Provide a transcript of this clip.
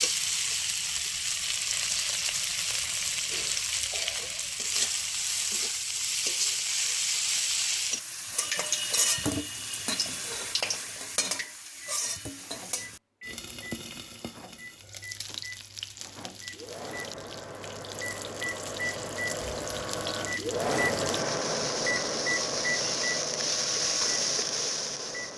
(no speech)